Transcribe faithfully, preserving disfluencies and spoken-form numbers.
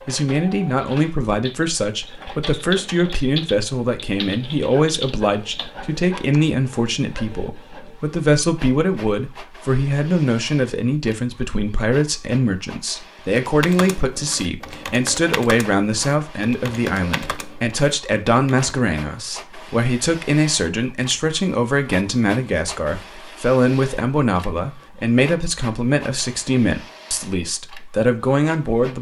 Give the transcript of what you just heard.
His humanity not only provided for such, but the first European vessel that came in, he always obliged to take in the unfortunate people, let the vessel be what it would, for he had no notion of any difference between pirates and merchants. They accordingly put to sea, and stood away round the south end of the island, and touched at Don Mascarenhas, where he took in a surgeon, and stretching over again to Madagascar, fell in with Ambonavoula, and made up his complement of sixty men, least, that of going on board the